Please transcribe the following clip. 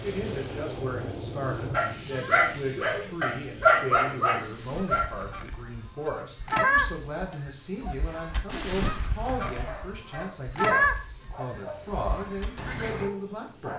It ended just where it had started, dead twig of tree and bend where your moan carved the green forest. I'm so glad to have seen you, and I'm coming over to call again the first chance I get, called her Frog, and Redwing the Blackbird.